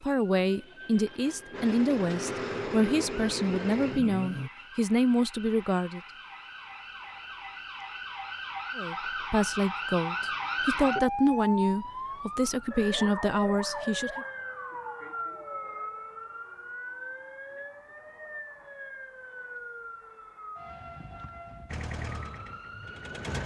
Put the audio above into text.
Far away, in the east and in the west, where his person would never be known, his name was to be regarded. Passed like gold. He thought that no one knew of this occupation of the hours he should have.